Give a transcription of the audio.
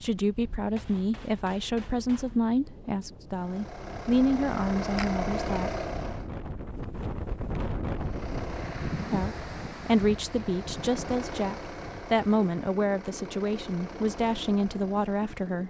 "Should you be proud of me if I showed presence of mind?" asked Dolly, leaning her arms on her mother's lap, and reached the beach just as Jack, that moment aware of the situation, was dashing into the water after her.